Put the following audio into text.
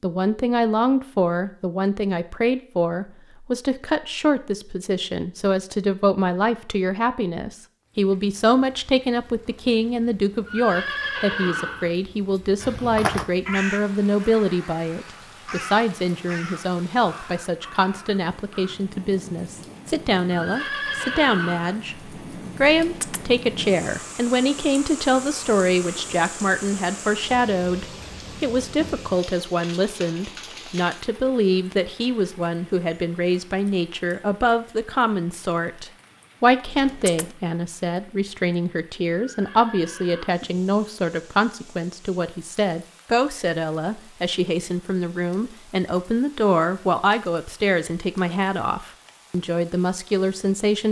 The one thing I longed for, the one thing I prayed for, was to cut short this position so as to devote my life to your happiness. He will be so much taken up with the king and the Duke of York that he is afraid he will disoblige a great number of the nobility by it, besides injuring his own health by such constant application to business. Sit down, Ella. Sit down, Madge. Graham, take a chair. And when he came to tell the story which Jack Martin had foreshadowed, it was difficult, as one listened, not to believe that he was one who had been raised by nature above the common sort. "Why can't they?" Anna said, restraining her tears, and obviously attaching no sort of consequence to what he said. "Go," said Ella, as she hastened from the room, "and open the door while I go upstairs and take my hat off." Enjoyed the muscular sensation